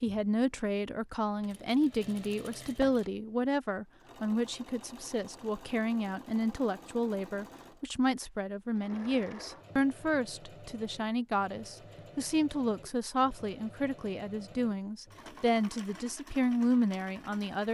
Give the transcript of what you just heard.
He had no trade or calling of any dignity or stability whatever on which he could subsist while carrying out an intellectual labor which might spread over many years. Turn first to the shiny goddess, who seemed to look so softly and critically at his doings, then to the disappearing luminary on the other